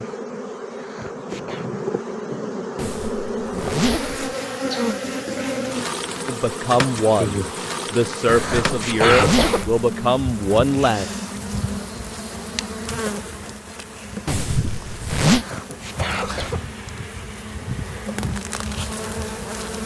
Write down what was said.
Become one. The surface of the earth will become one land.